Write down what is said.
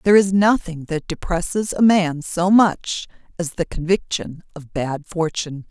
There is nothing that depresses a man so much as the conviction of bad fortune.